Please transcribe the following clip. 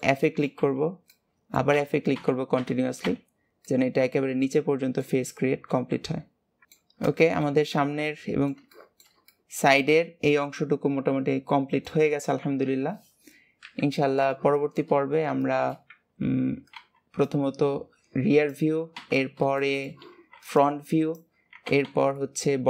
F এ click করব, আবার F এ click করব কন্টিনিউয়াসলি, যেন এটা একেবারে নিচে পর্যন্ত ফেস ক্রিয়েট কমপ্লিট হয়। ওকে, আমাদের সামনের এবং সাইডের এই অংশটুকু মোটামুটি কমপ্লিট হয়ে গেছে আলহামদুলিল্লাহ। ইনশাল্লাহ পরবর্তী পর্বে আমরা প্রথমত রিয়ার ভিউ, এরপরে ফ্রন্ট ভিউ, এরপর হচ্ছে